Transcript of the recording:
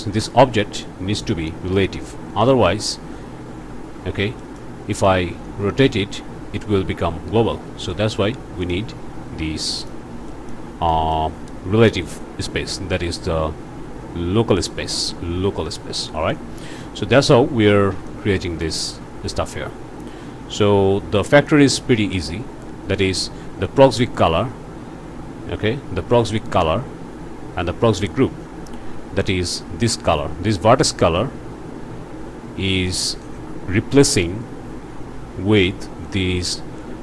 this object needs to be relative, otherwise, okay, if I rotate it, it will become global. So that's why we need this relative space, that is the local space. All right, so that's how we are creating this stuff here. So the factory is pretty easy, that is the Proxvik color, okay, the Proxvik color and the Proxvik group, that is this color. This vertex color is replacing with this